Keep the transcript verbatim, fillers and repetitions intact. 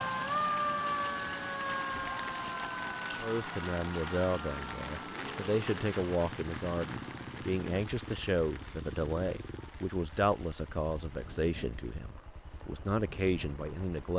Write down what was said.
Rose to Mademoiselle Danglars that they should take a walk in the garden, being anxious to show that the delay, which was doubtless a cause of vexation to him, was not occasioned by any neglect